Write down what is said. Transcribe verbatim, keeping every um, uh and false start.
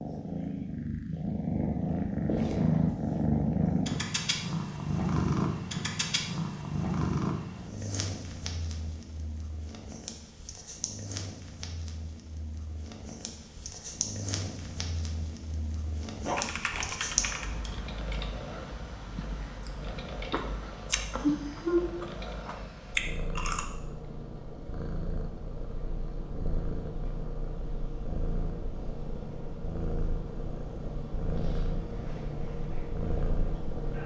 (no speech)